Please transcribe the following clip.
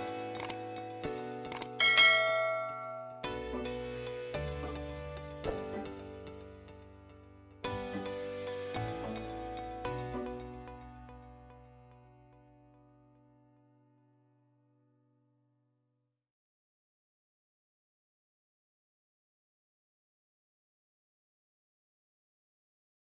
(no speech)